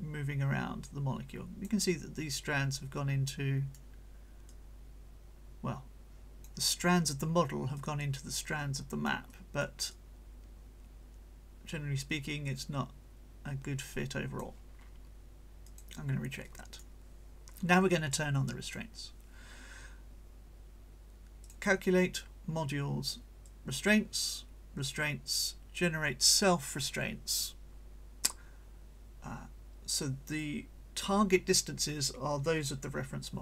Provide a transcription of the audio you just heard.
moving around the molecule. You can see that these strands have gone into, well, the strands of the model have gone into the strands of the map, but generally speaking it's not a good fit overall. I'm going to recheck that. Now we're going to turn on the restraints. Calculate modules restraints, generate self-restraints. So the target distances are those of the reference model.